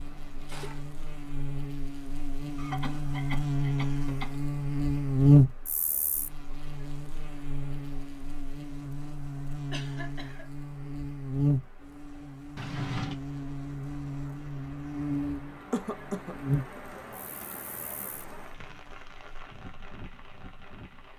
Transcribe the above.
(no speech)